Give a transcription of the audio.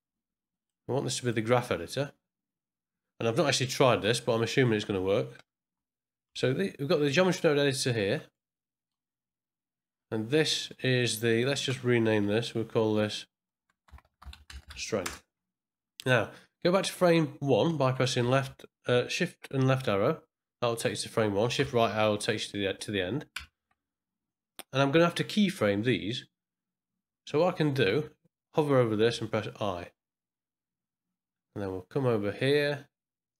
I want this to be the graph editor. And I've not actually tried this, but I'm assuming it's going to work. So we've got the geometry node editor here. And this is the, let's just rename this, we'll call this strength. Now, go back to frame 1 by pressing shift and left arrow. That will take you to frame 1. Shift right arrow takes you to the end. And I'm going to have to keyframe these. So what I can do, hover over this and press I. And then we'll come over here